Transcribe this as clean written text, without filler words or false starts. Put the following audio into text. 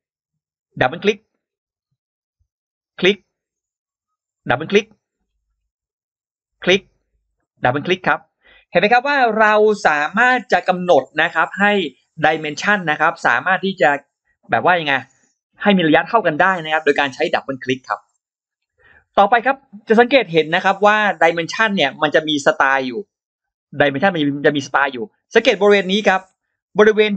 double click, click, double click, click, double click ครับเห็นไหมครับว่าเราสามารถจะกำหนดนะครับให้ dimension นะครับสามารถที่จะแบบว่ายังไงให้มีระยะเท่ากันได้นะครับโดยการใช้ double click ครับต่อไปครับจะสังเกตเห็นนะครับว่า dimension เนี่ยมันจะมีสไตล์อยู่ dimension มันจะมีสไตล์อยู่สังเกตบริเวณนี้ครับบริเวณ